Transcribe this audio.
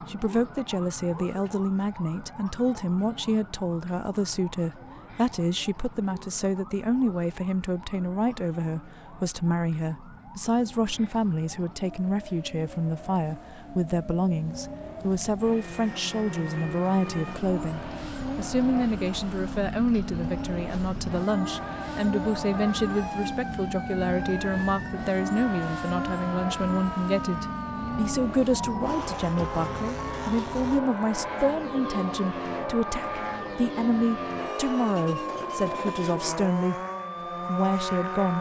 She provoked the jealousy of the elderly magnate and told him what she had told her other suitor. That is, she put the matter so that the only way for him to obtain a right over her was to marry her. Besides Russian families who had taken refuge here from the fire with their belongings, there were several French soldiers in a variety of clothing. Assuming the negation to refer only to the victory and not to the lunch, M. de Beausset ventured with respectful jocularity to remark that there is no reason for not having lunch when one can get it. "Be so good as to write to General Barclay and inform him of my firm intention to attack the enemy tomorrow," said Kutúzov sternly. From where she had gone,